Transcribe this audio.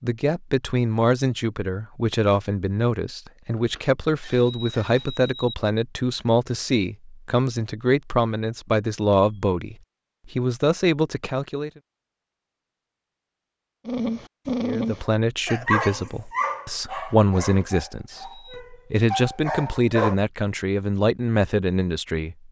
The gap between Mars and Jupiter, which had often been noticed, and which Kepler filled with a hypothetical planet too small to see, comes into great prominence by this law of Bode. He was thus able to calculate here the planet should be visible. One was in existence. It had just been completed in that country of enlightened method and industry,